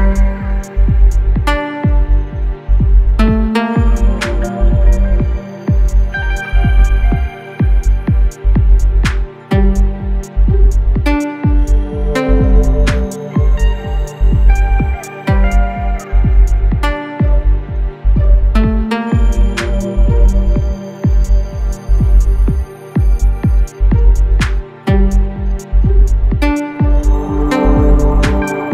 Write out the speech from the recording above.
(no speech)